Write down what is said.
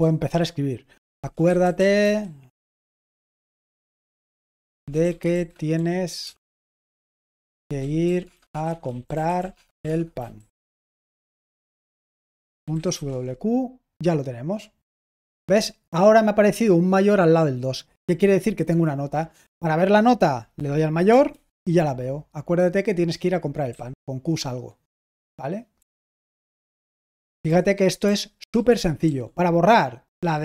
puedo empezar a escribir. Acuérdate de que tienes que ir a comprar el pan. .wq, ya lo tenemos. ¿Ves? Ahora me ha aparecido un mayor al lado del 2. ¿Qué quiere decir? Que tengo una nota. Para ver la nota, le doy al mayor y ya la veo. Acuérdate que tienes que ir a comprar el pan. Con Q salgo. ¿Vale? Fíjate que esto es súper sencillo. Para borrar